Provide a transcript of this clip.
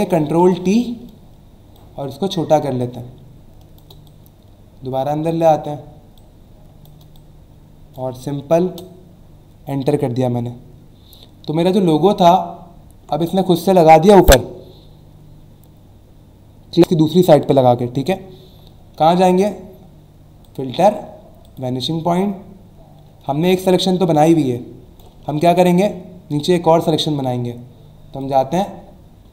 Control T और इसको छोटा कर लेते हैं, दोबारा अंदर ले आते हैं और सिंपल एंटर कर दिया मैंने। तो मेरा जो लोगो था अब इसने खुद से लगा दिया ऊपर, इसकी दूसरी साइड पे लगा के, ठीक है। कहाँ जाएंगे, फिल्टर, वैनिशिंग पॉइंट। हमने एक सिलेक्शन तो बनाई हुई है, हम क्या करेंगे, नीचे एक और सिलेक्शन बनाएंगे। तो हम जाते हैं